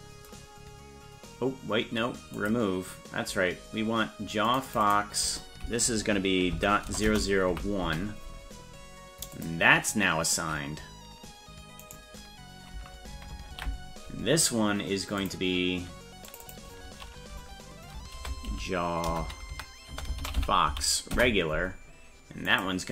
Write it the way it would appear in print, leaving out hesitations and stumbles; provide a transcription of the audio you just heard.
Oh, wait, no, remove. That's right. We want Jaw Fox. This is going to be .001. And that's now assigned. And this one is going to be Jaw Fox regular. And that one's going